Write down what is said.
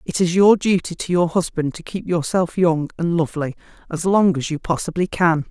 It is your duty to your husband to keep yourself young and lovely as long as you possibly can.